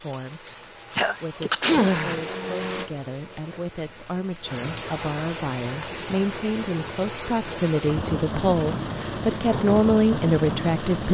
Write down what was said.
formed, with its cylinders close together and with its armature, a bar of iron, maintained in close proximity to the poles, but kept normally in a retracted